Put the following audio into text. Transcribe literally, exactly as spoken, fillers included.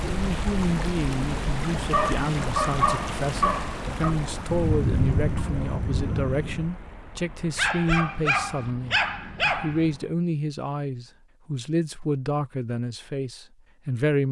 Any human being you can use at the end besides a professor. Becoming toward and erect from the opposite direction, checked his swinging pace suddenly. He raised only his eyes, whose lids were darker than his face, and very